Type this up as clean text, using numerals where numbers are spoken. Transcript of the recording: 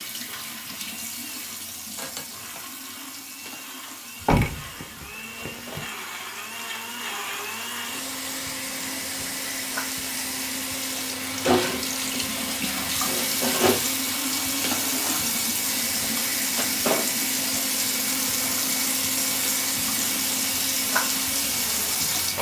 (no speech)